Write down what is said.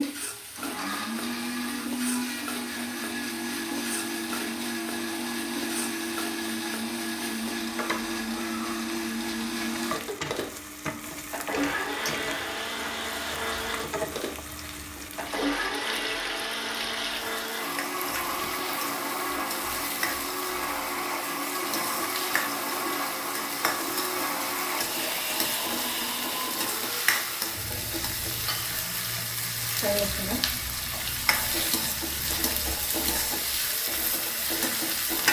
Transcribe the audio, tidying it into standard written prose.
(no speech)